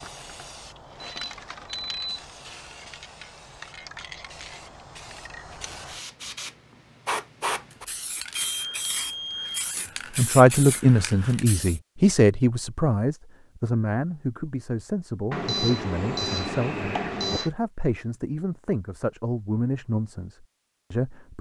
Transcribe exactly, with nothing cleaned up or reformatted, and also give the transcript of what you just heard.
and tried to look innocent and easy. He said he was surprised that a man who could be so sensible occasionally as himself could have patience to even think of such old womanish nonsense. But